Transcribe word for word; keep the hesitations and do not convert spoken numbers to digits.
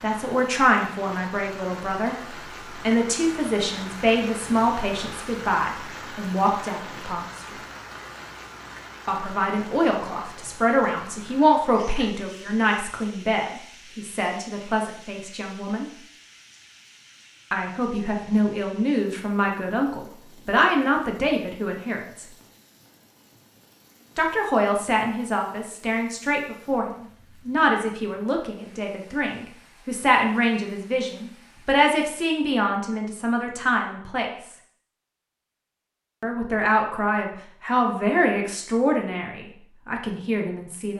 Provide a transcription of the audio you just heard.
That's what we're trying for, my brave little brother." And the two physicians bade the small patients goodbye and walked out upon the street. "I'll provide an oilcloth to spread around so he won't throw paint over your nice clean bed," he said to the pleasant-faced young woman. "I hope you have no ill news from my good uncle, but I am not the David who inherits." Doctor Hoyle sat in his office, staring straight before him, not as if he were looking at David Thring, who sat in range of his vision, but as if seeing beyond him into some other time and place. With their outcry of "How very extraordinary!" I can hear them and see them